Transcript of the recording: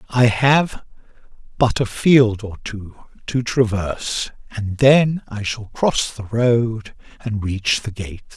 I have but a field or two to traverse, and then I shall cross the road and reach the gate.